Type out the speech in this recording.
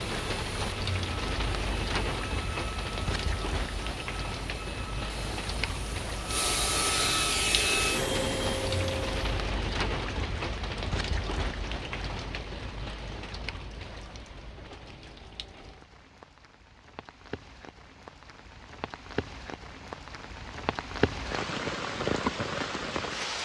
(no speech)